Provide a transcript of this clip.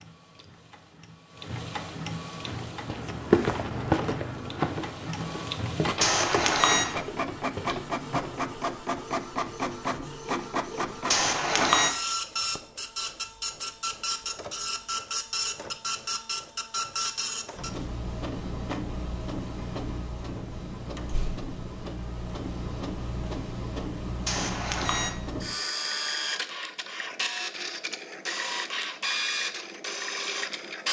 (no speech)